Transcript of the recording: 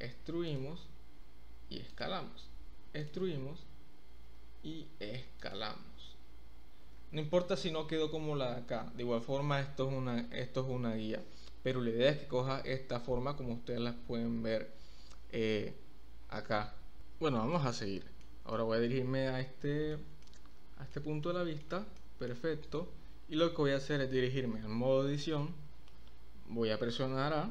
extruimos y escalamos, extruimos y escalamos. No importa si no quedó como la de acá, de igual forma esto es una guía, pero la idea es que coja esta forma como ustedes las pueden ver acá. Bueno, vamos a seguir. Ahora voy a dirigirme a este punto de la vista, perfecto, y lo que voy a hacer es dirigirme al modo edición, voy a presionar A